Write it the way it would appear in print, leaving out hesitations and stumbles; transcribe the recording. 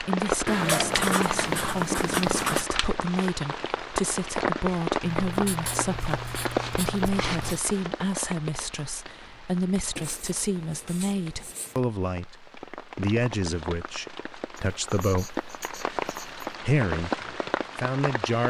In this guise Taliesin caused his mistress to put the maiden to sit at the board in her room at supper, and he made her to seem as her mistress, and the mistress to seem as the maid. Full of light, the edges of which touched the boat. Harry found that jar